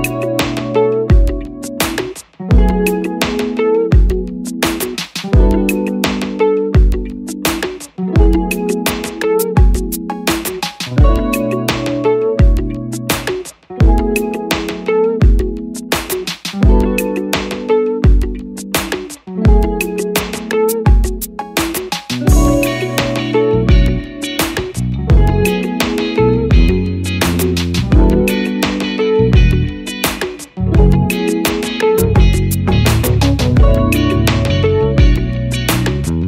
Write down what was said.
(no speech)